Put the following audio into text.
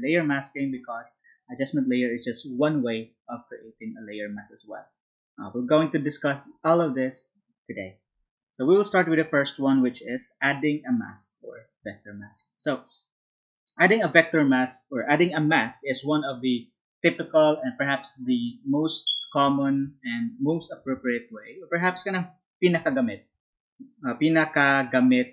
layer masking because adjustment layer is just one way of creating a layer mask as well. We're going to discuss all of this today. So we will start with the first one, which is adding a mask or vector mask. So adding a vector mask or adding a mask is one of the typical and perhaps the most common and most appropriate way, or perhaps pinakagamit